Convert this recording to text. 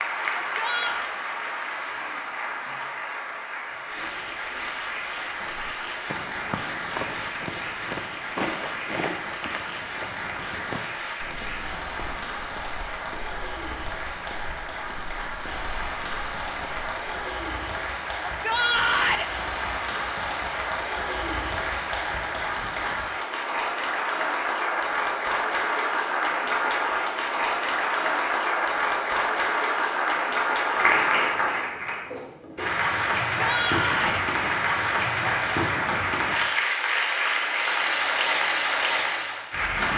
(no speech)